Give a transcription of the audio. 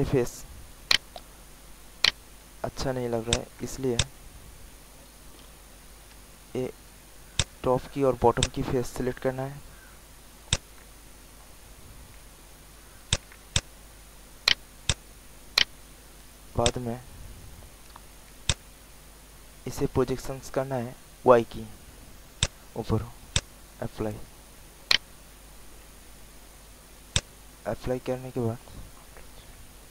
Face अच्छा नहीं लग रहा है, इसलिए ये टॉप की और बॉटम की फेस सिलेक्ट करना है। बाद में इसे प्रोजेक्शंस करना है Y की ऊपर, अप्लाई करने के बाद